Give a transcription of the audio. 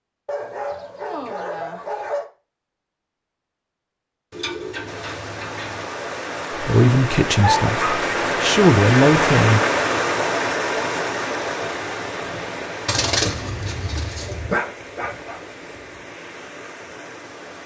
Hola. Or even kitchen stuff. Surely a low flame.